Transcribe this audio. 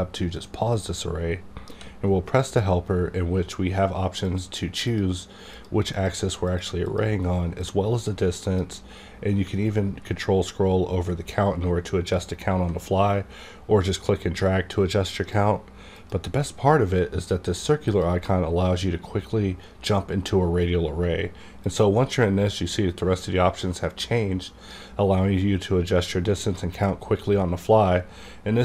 to just pause this array, and we'll press the helper, in which we have options to choose which axis we're actually arraying on, as well as the distance, and you can even control scroll over the count in order to adjust the count on the fly, or just click and drag to adjust your count. But the best part of it is that this circular icon allows you to quickly jump into a radial array. And so once you're in this, you see that the rest of the options have changed, allowing you to adjust your distance and count quickly on the fly. And this